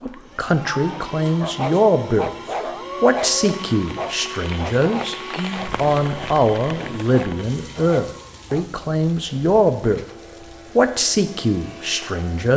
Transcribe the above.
What country claims your birth? What seek you, strangers, on our Libyan earth? Claims your birth. What seek you, strangers?